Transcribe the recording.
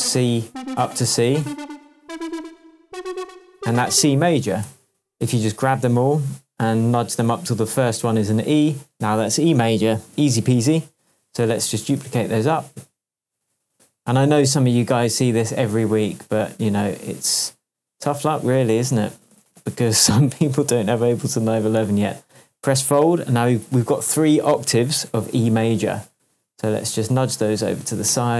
C up to C, and that's C major. If you just grab them all and nudge them up till the first one is an E, now that's E major, easy peasy. So let's just duplicate those up. And I know some of you guys see this every week, but you know, it's tough luck really, isn't it? Because some people don't have Ableton Live 11 yet. Press fold, and now we've got 3 octaves of E major. So let's just nudge those over to the side.